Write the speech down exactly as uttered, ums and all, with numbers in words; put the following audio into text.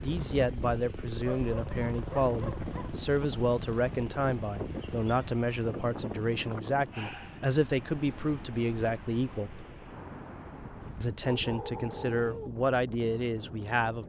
These yet, by their presumed and apparent equality, serve as well to reckon time by, though not to measure the parts of duration exactly, as if they could be proved to be exactly equal. With attention to consider what idea it is we have of